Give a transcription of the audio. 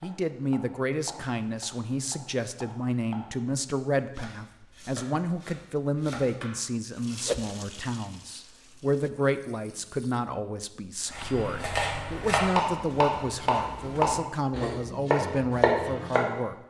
He did me the greatest kindness when he suggested my name to Mr. Redpath as one who could fill in the vacancies in the smaller towns, where the great lights could not always be secured. It was not that the work was hard, for Russell Conwell has always been ready for hard work.